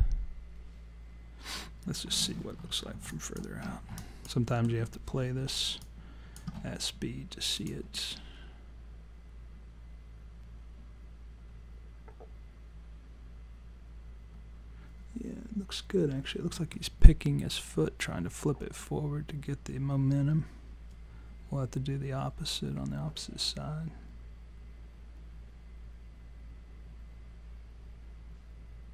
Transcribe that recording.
Let's just see what it looks like from further out. Sometimes you have to play this at speed to see it. Yeah, it looks good actually. It looks like he's picking his foot, trying to flip it forward to get the momentum. We'll have to do the opposite on the opposite side.